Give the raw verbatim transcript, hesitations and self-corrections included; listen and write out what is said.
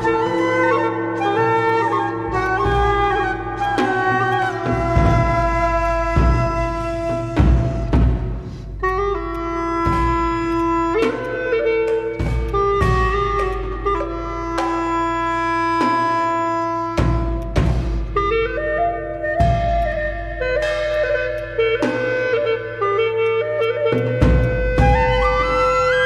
(no speech)